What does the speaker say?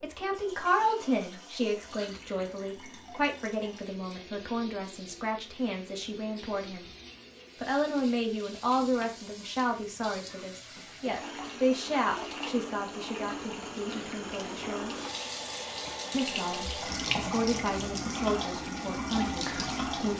"It's Captain Carleton!" she exclaimed joyfully, quite forgetting for the moment her torn dress and scratched hands as she ran toward him. But Elinor Mayhew and all the rest of them shall be sorry for this. Yes, they shall, she sobbed as she got through the gate and turned toward the shore. Miss Dollar, escorted by one of the soldiers from Fort Concord, came